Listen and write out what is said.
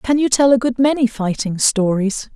Can you tell a good many fighting stories?